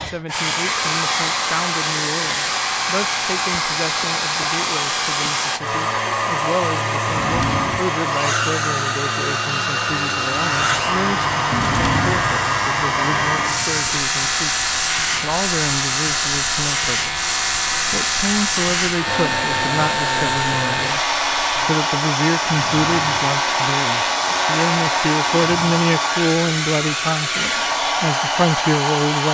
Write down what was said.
1718, the French founded New Orleans, thus taking possession of the gateways to the Mississippi, as well as the St. Lawrence, favored by slavery negotiations and treaties of alliance, arranged to join forces with the belligerent Syracuse and Creeks, but all their endeavors were to no purpose. What pains soever they took, they could not discover Morehead, so that the vizier concluded his life severely. Here must be recorded many a cruel and bloody conflict, as the frontier rolled